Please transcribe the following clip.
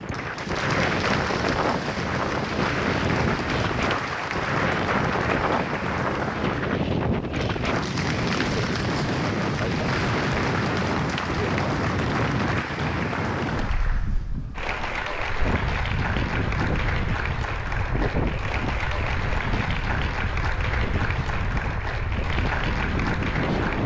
(no speech)